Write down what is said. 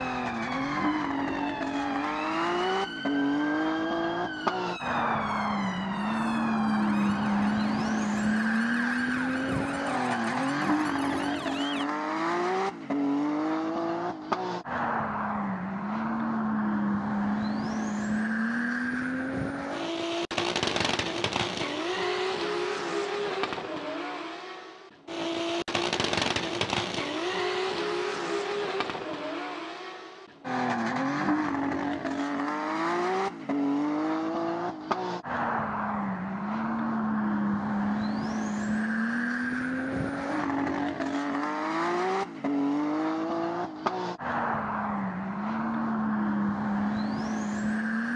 (no speech)